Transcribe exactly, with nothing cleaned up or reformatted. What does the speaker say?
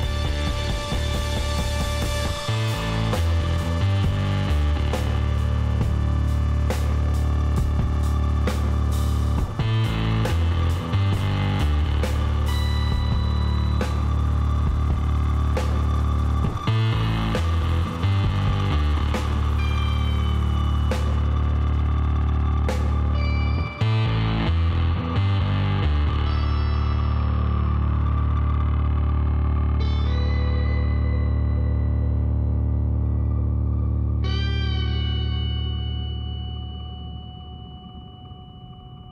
(no speech)